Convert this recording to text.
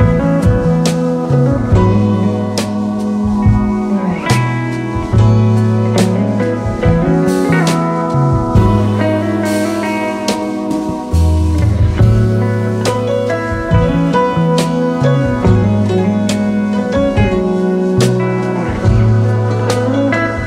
(no speech)